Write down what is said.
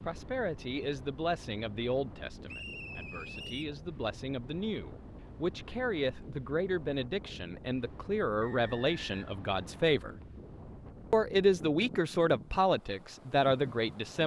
Prosperity is the blessing of the Old Testament. Adversity is the blessing of the New, which carrieth the greater benediction and the clearer revelation of God's favor. For it is the weaker sort of politics that are the great dissembler.